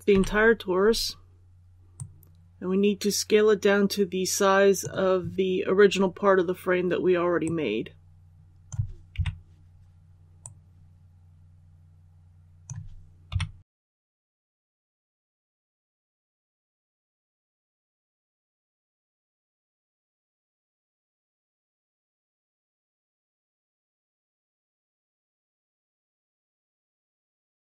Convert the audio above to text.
the entire torus, and we need to scale it down to the size of the original part of the frame that we already made.